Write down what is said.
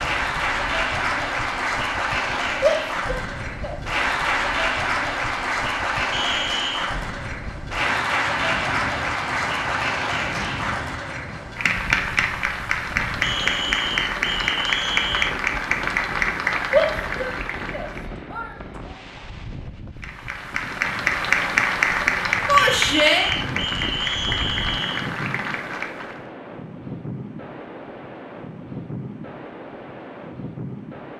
(no speech)